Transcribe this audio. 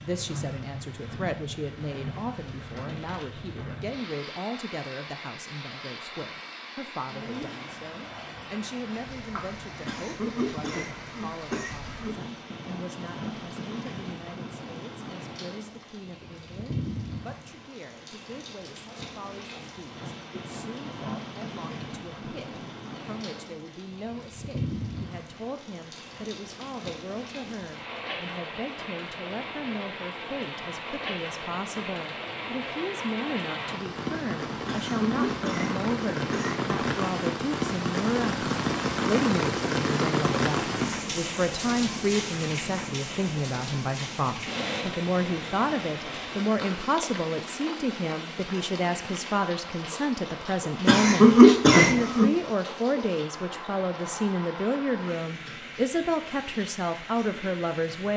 This, she said, in answer to a threat which he had made often before and now repeated of getting rid altogether of the house in Belgrave Square. Her father had done so, and she had never even ventured to hope he neglected to call on the Cottons. And was not the President of the United States as good as the Queen of England? But Tregear, to give way to such follies as these, would soon fall headlong into a pit from which there would be no escape. He had told him that it was all the world to her, and had begged him to let her know her fate as quickly as possible. But if he is man enough to be firm, I shall not throw him over. After all, the Duke's in Europe. Lady Mabel, when her young lover died, was for a time freed from the necessity of thinking about him by her father. But the more he thought of it, the more impossible it seemed to him that he should ask his father's consent at the present moment. In the 3 or 4 days which followed the scene in the billiard-room, Isabel kept herself out of her lover's way.